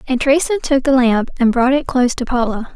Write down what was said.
And Teresa took the lamp and brought it close to Paula.